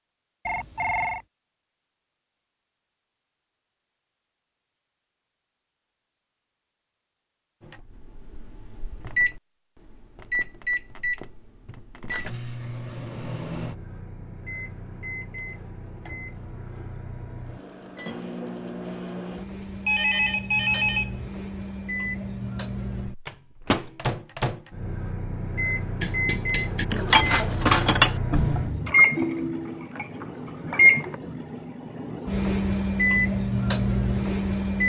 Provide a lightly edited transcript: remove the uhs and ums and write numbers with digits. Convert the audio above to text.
(no speech)